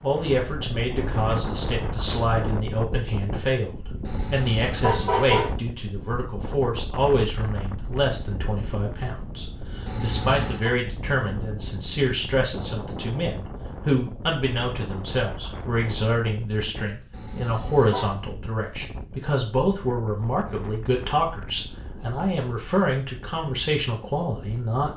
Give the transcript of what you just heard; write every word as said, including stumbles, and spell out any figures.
all the efforts made to cause the stick to slide in the open hand failed, and the excess of weight due to the vertical force always remained less than twenty-five pounds, despite the very determined and sincere stresses of the two men, who, unbeknown to themselves, were exerting their strength in a horizontal direction. Because both were remarkably good talkers, and I am referring to conversational quality, not